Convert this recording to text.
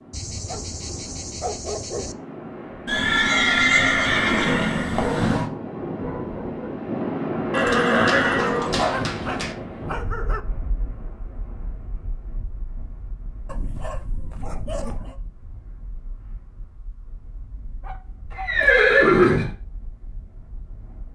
(no speech)